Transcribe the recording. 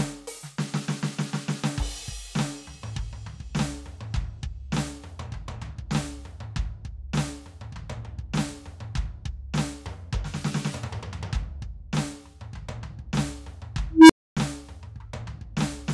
(no speech)